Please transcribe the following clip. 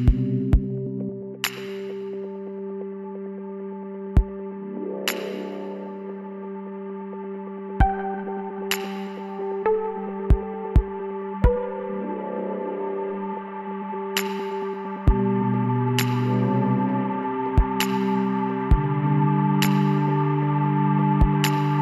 (no speech)